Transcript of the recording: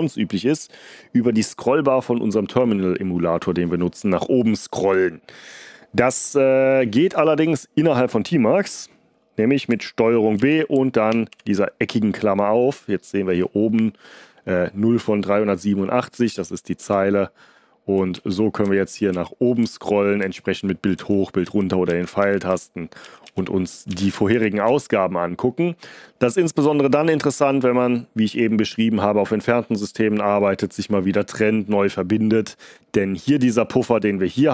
uns üblich ist, über die Scrollbar von unserem Terminal-Emulator, den wir nutzen, nach oben scrollen. Das geht allerdings innerhalb von Tmax, nämlich mit Steuerung B und dann dieser eckigen Klammer auf. Jetzt sehen wir hier oben 0 von 387, das ist die Zeile. Und so können wir jetzt hier nach oben scrollen, entsprechend mit Bild hoch, Bild runter oder den Pfeiltasten und uns die vorherigen Ausgaben angucken. Das ist insbesondere dann interessant, wenn man, wie ich eben beschrieben habe, auf entfernten Systemen arbeitet, sich mal wieder trennt, neu verbindet. Denn hier dieser Puffer, den wir hier